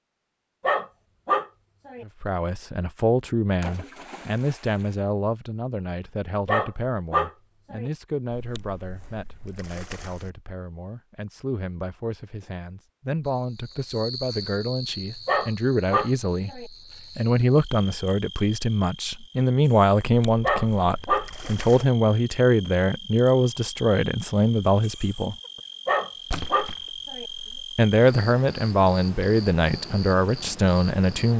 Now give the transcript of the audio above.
of prowess, and a full true man. And this damosel loved another knight that held her to paramour. And this good knight her brother met with the knight that held her to paramour, and slew him by force of his hands. Then Balin took the sword by the girdle and sheath, and drew it out easily. And when he looked on the sword, it pleased him much. In the meanwhile came one to King Lot, and told him while he tarried there, Nero was destroyed and slain with all his people. And there the hermit and Balin buried the knight under a rich stone and a tomb